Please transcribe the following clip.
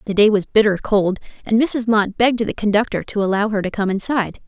The day was bitter cold, and Mrs. Mott begged the conductor to allow her to come inside.